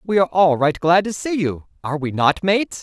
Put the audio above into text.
We are all right glad to see you, are we not, mates?